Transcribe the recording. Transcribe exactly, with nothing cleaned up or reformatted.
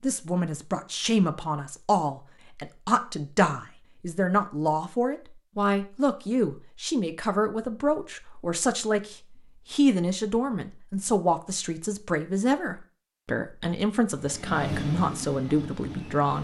This woman has brought shame upon us all, and ought to die. Is there not law for it? Why, look you, she may cover it with a brooch, or such like heathenish adornment, and so walk the streets as brave as ever. An inference of this kind could not so indubitably be drawn.